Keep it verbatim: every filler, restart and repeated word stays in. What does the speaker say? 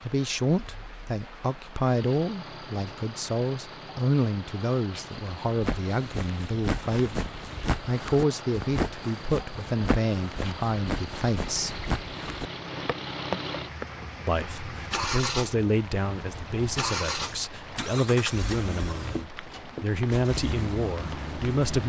To be short, they occupied all, like good souls, only to those that were horribly ugly and ill favoured. They caused their head to be put within a bag and hide their face. Life. The principles they laid down as the basis of ethics, the elevation of women among them, their humanity in war. We must have